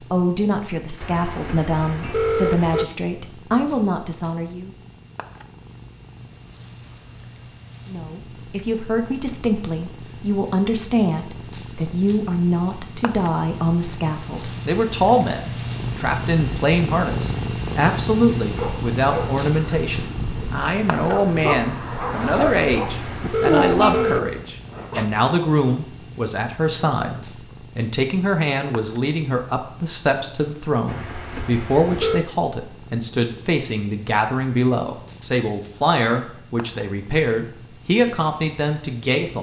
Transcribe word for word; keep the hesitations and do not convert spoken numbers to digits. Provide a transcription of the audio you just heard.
Oh, do not fear the scaffold, madame, said the magistrate. I will not dishonor you. No, if you have heard me distinctly, you will understand that you are not to die on the scaffold. They were tall men, trapped in plain harness, absolutely without ornamentation. I am an old man of another age, and I love courage. And now the groom was at her side, and taking her hand was leading her up the steps to the throne, before which they halted and stood facing the gathering below. Sable Flyer, which they repaired, he accompanied them to Gaethel,